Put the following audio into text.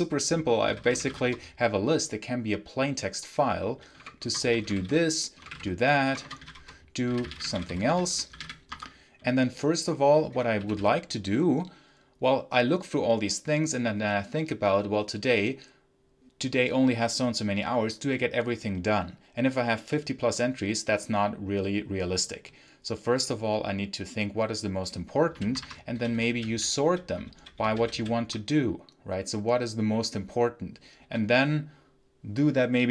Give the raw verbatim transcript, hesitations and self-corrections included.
Super simple. I basically have a list that can be a plain text file to say do this, do that, do something else. And then first of all, what I would like to do, well, I look through all these things and then I think about, well, today, today only has so and so many hours. Do I get everything done? And if I have fifty plus entries, that's not really realistic. So first of all, I need to think what is the most important, and then maybe you sort them by what you want to do, right? So what is the most important? And then do that maybe